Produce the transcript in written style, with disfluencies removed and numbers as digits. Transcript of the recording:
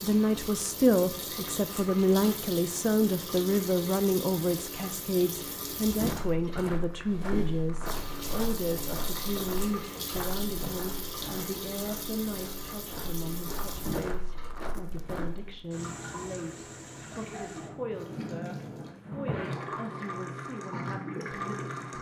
The night was still, except for the melancholy sound of the river running over its cascades and echoing under the two bridges. Odors of the green leaves surrounded him, and the air of the night touched him on his hot face, like a benediction. Late. But it is spoiled, sir. Spoiled, as you will see when I have you.